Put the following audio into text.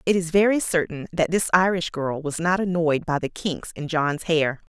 It is very certain that this Irish girl was not annoyed by the kinks in John's hair.